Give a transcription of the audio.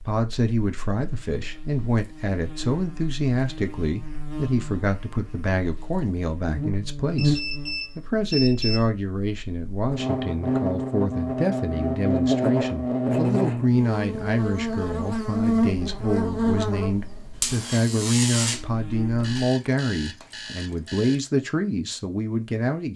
Pod said he would fry the fish and went at it so enthusiastically that he forgot to put the bag of cornmeal back in its place. The president's inauguration at Washington called forth a deafening demonstration. A little green-eyed Irish girl, 5 days old, was named Pythagoreena Podina Mulgari and would blaze the trees so we would get out again.